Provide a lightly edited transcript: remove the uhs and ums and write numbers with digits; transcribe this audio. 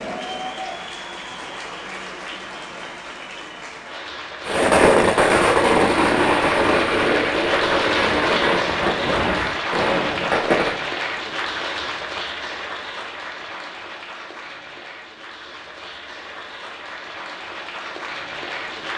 (no speech)